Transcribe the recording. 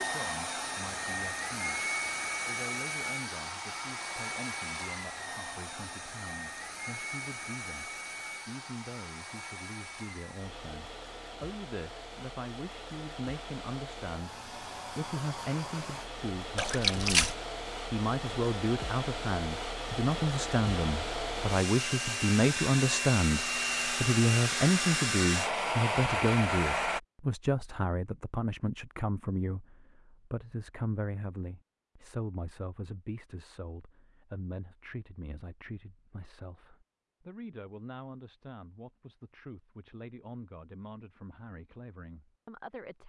John might be less used, although Lady Ongar had refused to pay anything beyond that paltry £20, yes, he would do that, even though he should lose Julia also. Only this, that I wish you would make him understand, if he has anything to do concerning me, he might as well do it out of hand. I do not understand them, but I wish he could be made to understand that if he has anything to do, he had better go and do it. It was just, Harry, that the punishment should come from you, but it has come very heavily. I sold myself as a beast is sold, and men have treated me as I treated myself. The reader will now understand what was the truth which Lady Ongar demanded from Harry Clavering. Some other